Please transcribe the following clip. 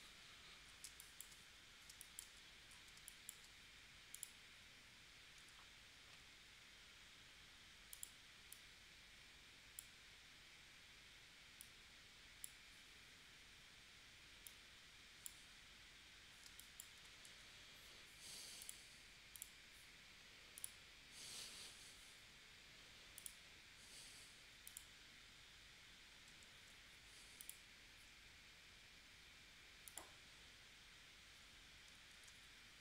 (no speech)